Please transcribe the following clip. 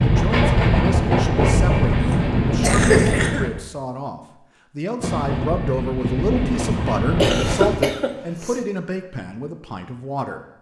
The joints in this case should be separated, the sharp ribs sawed off. The outside rubbed over with a little piece of butter, salted, and put it in a bake pan with a pint of water.